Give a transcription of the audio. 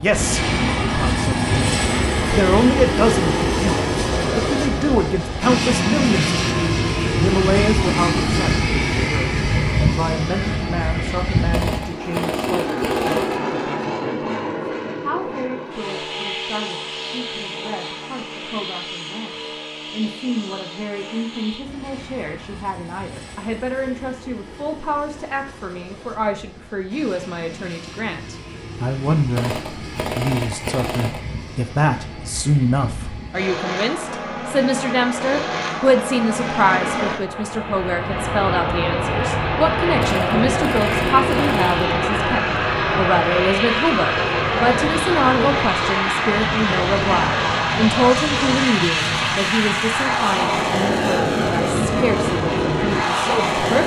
Yes! There are only a dozen heroes. What can they do against countless millions? The Himalayas were out of sight, and by a mental man, Sharka managed to change further. How very curious it started deeply read parts of Kogaku's land, and seeing what a very infinitesimal share she had in either. I had better entrust you with full powers to act for me, for I should prefer you as my attorney to grant. I wonder, mused Tucker, if that is soon enough. Are you convinced? Said Mr. Dempster, who had seen the surprise with which Mr. Hogarth had spelled out the answers. What connection can Mr. Phillips possibly have with Mrs. Peck, or rather Elizabeth Hogarth? But to this inaudible question the spirit made no reply, and told him through the medium that he was disinclined to any further, but I scarcely believed he was so perfect.